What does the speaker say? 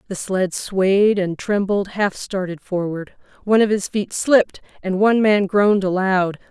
The sled swayed and trembled, half-started forward. One of his feet slipped, and one man groaned aloud.